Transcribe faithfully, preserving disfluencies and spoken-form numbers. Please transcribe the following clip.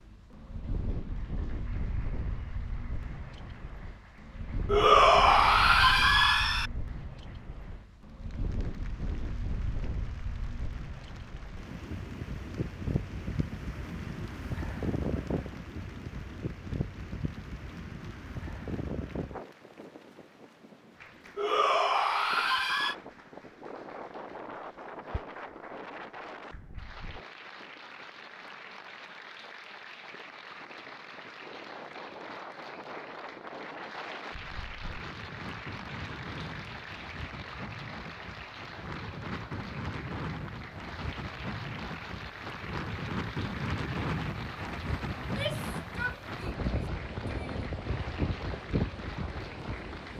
(no speech)